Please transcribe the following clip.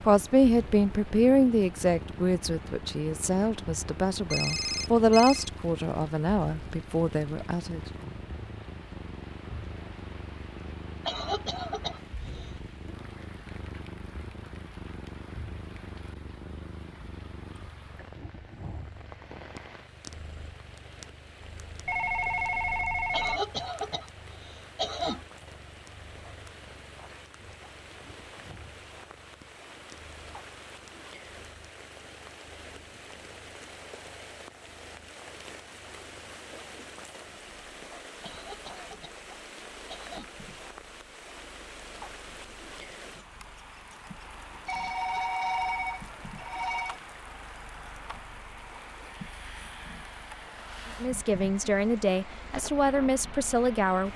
Crosby had been preparing the exact words with which he assailed Mr. Butterwell for the last quarter of an hour before they were uttered. Misgivings during the day as to whether Miss Priscilla Gower